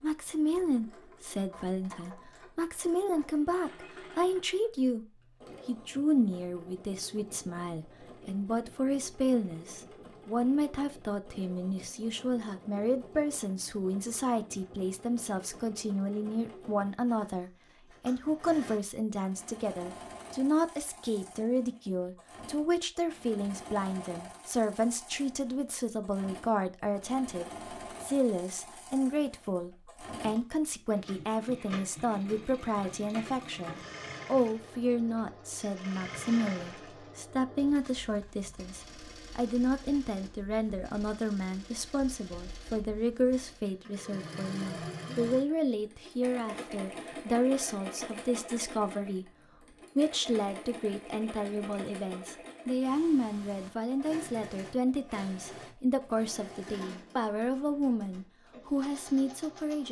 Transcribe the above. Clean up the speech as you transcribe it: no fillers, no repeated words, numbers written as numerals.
Maximilian, said Valentine. Maximilian, come back. I entreat you. He drew near with a sweet smile, and but for his paleness, one might have thought him in his usual married persons who in society place themselves continually near one another, and who converse and dance together, do not escape the ridicule to which their feelings blind them. Servants treated with suitable regard are attentive, zealous, and grateful, and consequently everything is done with propriety and affection. Oh, fear not, said Maximilian, stepping at a short distance. I do not intend to render another man responsible for the rigorous fate reserved for me. We will relate hereafter the results of this discovery, which led to great and terrible events. The young man read Valentine's letter 20 times in the course of the day. The power of a woman who has made so courageous